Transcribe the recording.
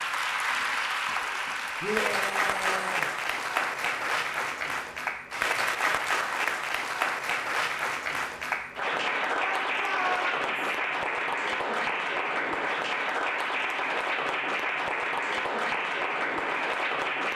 (no speech)